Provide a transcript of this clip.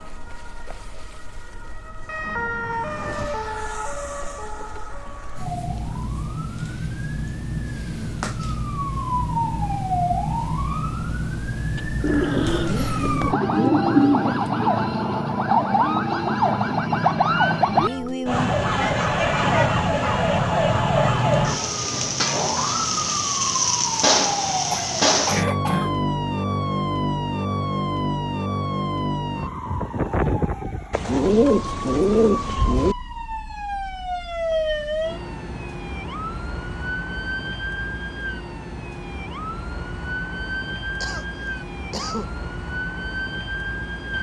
(no speech)